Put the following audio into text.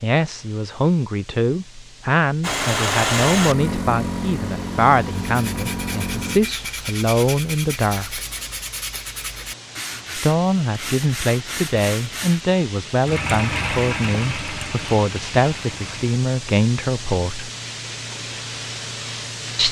Yes, he was hungry too, and as he had no money to buy even a farthing candle, he had to sit alone in the dark. Dawn had given place to day, and day was well advanced toward noon before the stout little steamer gained her port.